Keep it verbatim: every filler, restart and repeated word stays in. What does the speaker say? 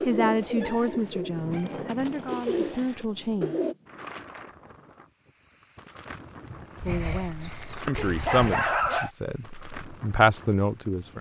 His attitude towards Mister Jones had undergone a spiritual change. Fully aware. Creature he summoned, he said, and passed the note to his friend.